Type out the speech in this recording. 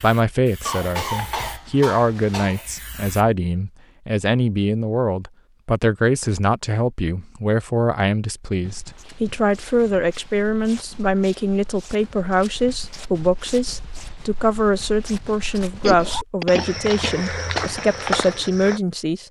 "By my faith," said Arthur, "here are good knights, as I deem, as any be in the world. But their grace is not to help you, wherefore I am displeased." He tried further experiments by making little paper houses, or boxes, to cover a certain portion of grass or vegetation as kept for such emergencies.